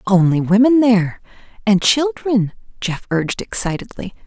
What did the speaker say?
Only women there. And children, Jeff urged excitedly.